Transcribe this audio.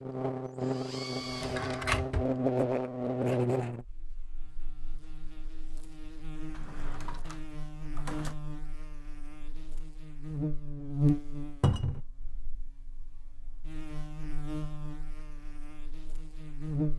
(no speech)